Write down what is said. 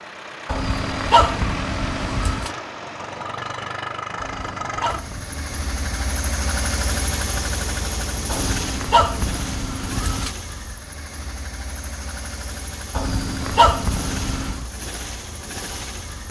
(no speech)